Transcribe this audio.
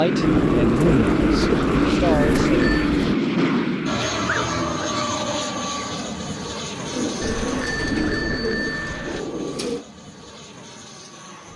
Light and moons, stars.